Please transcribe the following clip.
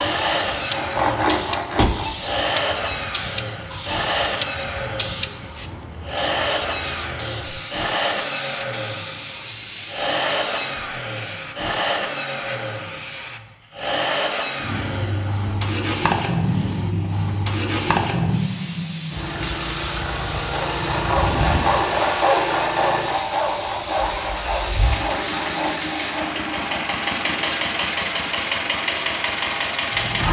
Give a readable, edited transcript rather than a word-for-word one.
(no speech)